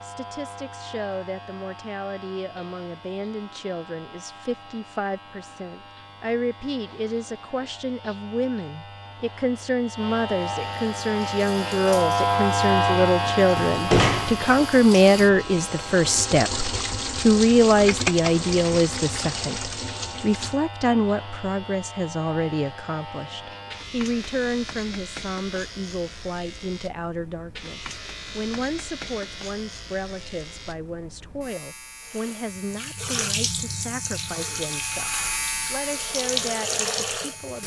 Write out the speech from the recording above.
Statistics show that the mortality among abandoned children is 55%. I repeat, it is a question of women. It concerns mothers, it concerns young girls, it concerns little children. To conquer matter is the first step. To realize the ideal is the second. Reflect on what progress has already accomplished. He returned from his somber eagle flight into outer darkness. When one supports one's relatives by one's toil, one has not the right to sacrifice oneself. Let us show that if the people of